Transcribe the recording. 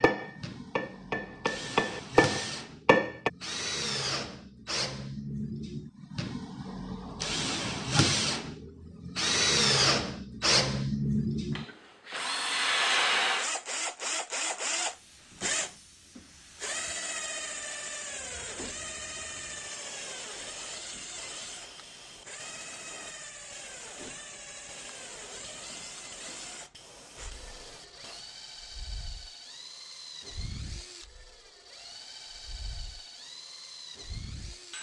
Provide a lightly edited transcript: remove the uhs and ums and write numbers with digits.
(no speech)